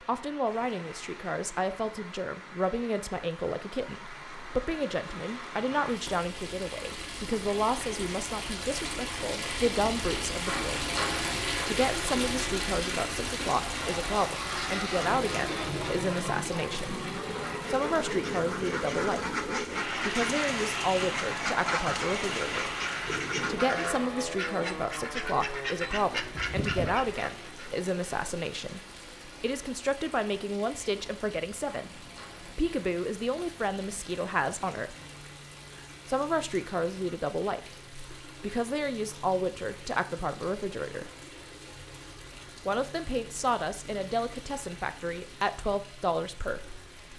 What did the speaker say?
Often while riding these streetcars, I have felt a germ rubbing against my ankle like a kitten. But being a gentleman, I did not reach down and kick it away, because the law says we must not be disrespectful to the dumb brutes of the field. To get in some of the streetcars about 6 o'clock is a problem, and to get out again is an assassination. Some of our streetcars lead a double life, because they are used all winter to act upon the refrigerator. To get in some of the streetcars about 6 o'clock is a problem, and to get out again is an assassination. It is constructed by making 1 stitch and forgetting 7. Peekaboo is the only friend the mosquito has on Earth. Some of our streetcars lead a double life, because they are used all winter to act the part of a refrigerator. One of them paints sawdust in a delicatessen factory at $12 per.